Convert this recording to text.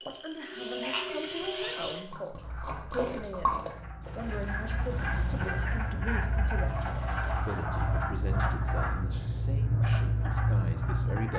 And heaven has come to hell, thought, hastening in, wondering how she could possibly have come to grief since he left her. Tranquillity had presented itself in the same disguise this very